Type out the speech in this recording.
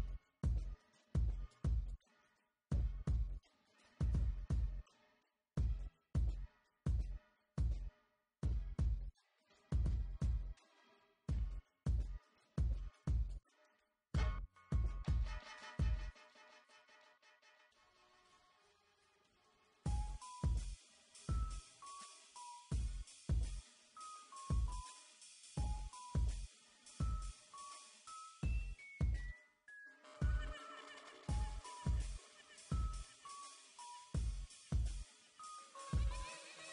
(no speech)